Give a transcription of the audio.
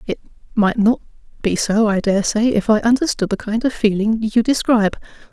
It might not be so, I dare say, if I understood the kind of feeling you describe.